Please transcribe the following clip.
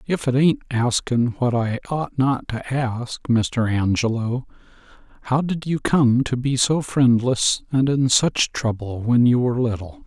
If it ain't askin' what I ought not to ask, Mr. Angelo, how did you come to be so friendless and in such trouble when you were little?"